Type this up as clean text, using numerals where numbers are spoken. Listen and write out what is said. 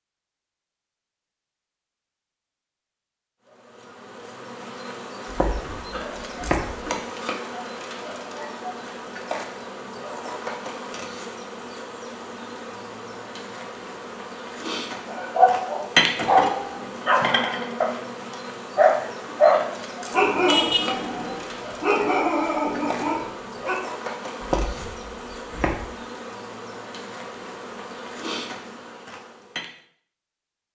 (no speech)